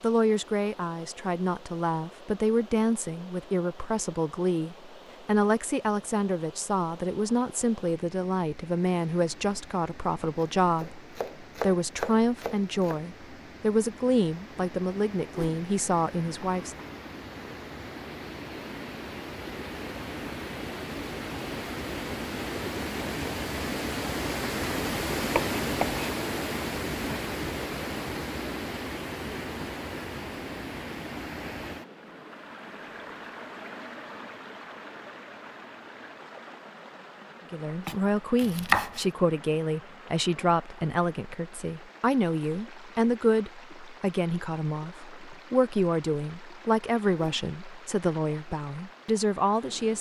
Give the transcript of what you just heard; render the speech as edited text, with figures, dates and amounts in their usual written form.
The lawyer's gray eyes tried not to laugh, but they were dancing with irrepressible glee, and Alexei Alexandrovich saw that it was not simply the delight of a man who has just got a profitable job. There was triumph and joy. There was a gleam like the malignant gleam he saw in his wife's eyes. "Royal Queen," she quoted gaily, as she dropped an elegant curtsy. "I know you, and the good—" Again he caught him off. "Work you are doing, like every Russian," said the lawyer, bowing. "You deserve all that she has